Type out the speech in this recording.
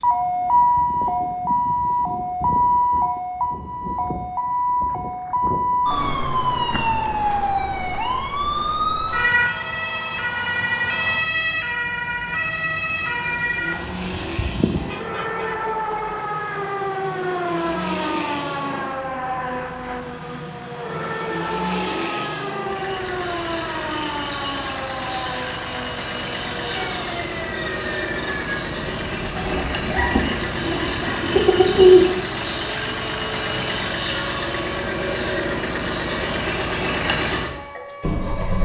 (no speech)